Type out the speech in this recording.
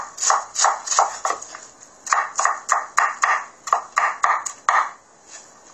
(no speech)